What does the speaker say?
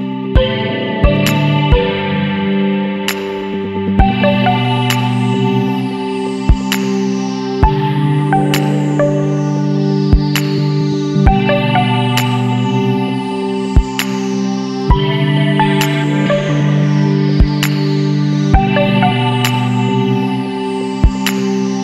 (no speech)